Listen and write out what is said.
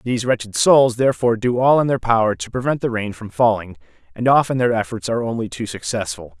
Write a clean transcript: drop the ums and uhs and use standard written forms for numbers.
These wretched souls therefore do all in their power to prevent the rain from falling, and often their efforts are only too successful.